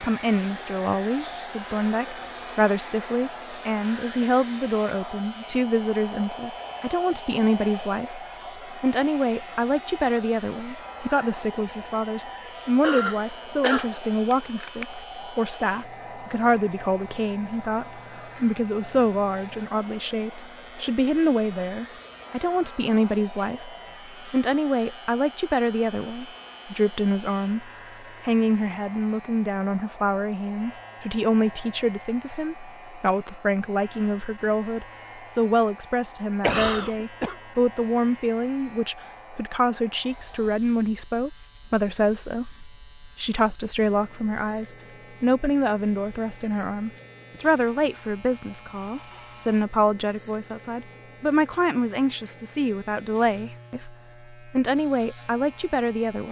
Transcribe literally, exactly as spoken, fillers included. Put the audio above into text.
"Come in, Mister Lawley," said Thorndyke, rather stiffly, and, as he held the door open, the two visitors entered. "I don't want to be anybody's wife. And anyway, I liked you better the other way." He thought the stick was his father's, and wondered why so interesting a walking stick, or staff, it could hardly be called a cane, he thought, and because it was so large and oddly shaped, should be hidden away there. "I don't want to be anybody's wife. And anyway, I liked you better the other way." He drooped in his arms, hanging her head and looking down on her flowery hands. Should he only teach her to think of him? Not with the frank liking of her girlhood, so well expressed to him that very day, but with the warm feeling which could cause her cheeks to redden when he spoke? "Mother says so." She tossed a stray lock from her eyes, and opening the oven door thrust in her arm. "It's rather late for a business call," said an apologetic voice outside, "but my client was anxious to see you without delay. And anyway, I liked you better the other way."